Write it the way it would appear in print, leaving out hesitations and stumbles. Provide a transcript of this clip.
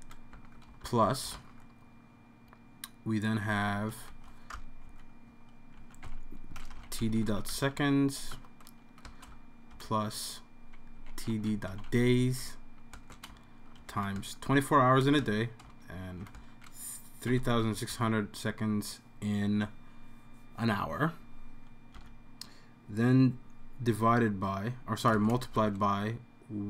plus, we then have td.seconds plus td.days times 24 hours in a day and 3,600 seconds in an hour, then divided by, or sorry, multiplied by